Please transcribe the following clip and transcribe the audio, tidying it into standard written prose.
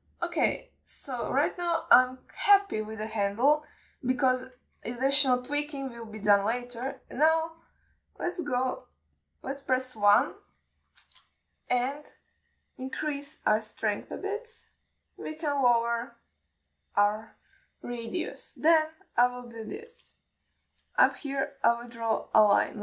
Okay, so right now I'm happy with the handle because additional tweaking will be done later. Now let's press 1 and increase our strength a bit. We can lower our radius. Then I will do this. Up here I will draw a line.